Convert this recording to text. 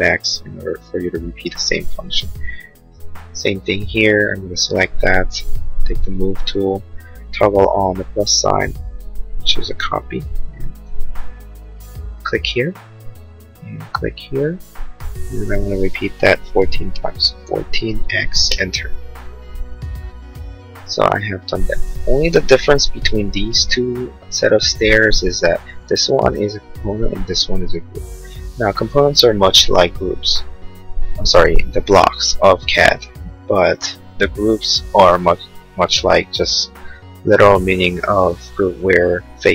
X in order for you to repeat the same function. Same thing here. I'm going to select that, take the move tool, toggle on the plus sign, choose a copy, and click here, and click here, and I'm going to repeat that 14 times. 14x, enter. So I have done that. Only the difference between these two set of stairs is that this one is a component and this one is a group. Now components are much like groups. I'm sorry, the blocks of CAD, but the groups are much like just literal meaning of group, where